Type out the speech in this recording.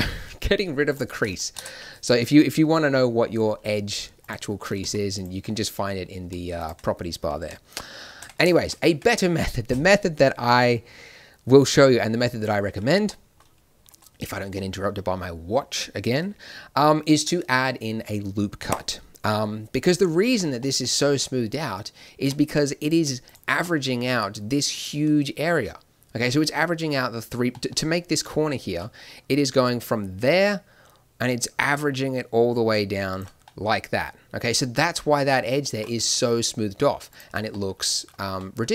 getting rid of the crease. So if you want to know what your edge actual crease is, and you can just find it in the properties bar there. Anyways, a better method, the method that I will show you and the method that I recommend, if I don't get interrupted by my watch again, is to add in a loop cut. Because the reason that this is so smoothed out is because it is averaging out this huge area. Okay, so it's averaging out the three, to make this corner here, it is going from there and it's averaging it all the way down like that. Okay, so that's why that edge there is so smoothed off and it looks ridiculous.